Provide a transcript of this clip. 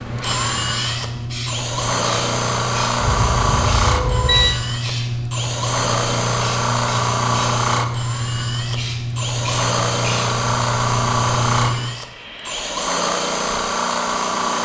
(no speech)